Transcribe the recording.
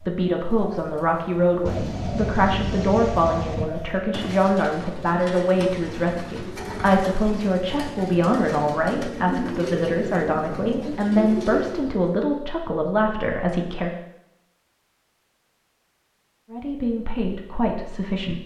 The beat of hooves on the rocky roadway, the crash of the door falling in when the Turkish gendarmes had battered a way to his rescue. "I suppose your check will be honored, all right?" asked the visitor sardonically, and then burst into a little chuckle of laughter as he already being paid quite sufficient